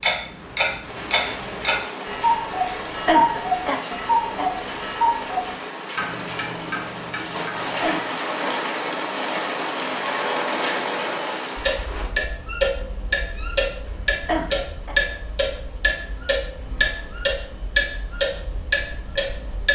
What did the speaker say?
(no speech)